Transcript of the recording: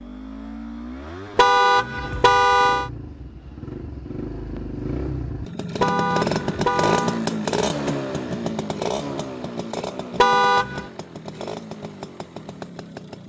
(no speech)